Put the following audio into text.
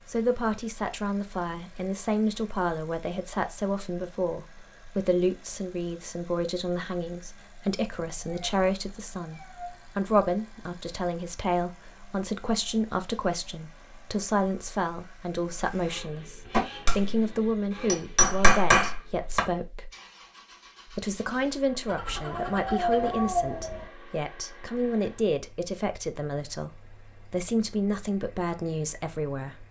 So the party sat round the fire in the same little parlour where they had sat so often before, with the lutes and wreaths embroidered on the hangings, and Icarus in the chariot of the sun; and Robin, after telling his tale, answered question after question, till silence fell, and all sat motionless, thinking of the woman who, while dead, yet spoke. It was the kind of interruption that might be wholly innocent, yet, coming when it did, it affected them a little. There seemed to be nothing but bad news everywhere.